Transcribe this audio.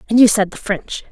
And you said the French.